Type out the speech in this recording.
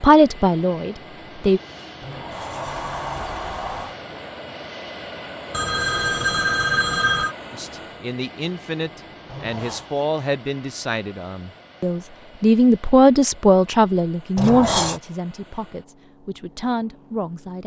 Piloted by Lloyd, they in the infinite, and his fall had been decided on, leaving the poor despoiled traveller looking mournfully at his empty pockets, which were turned wrong side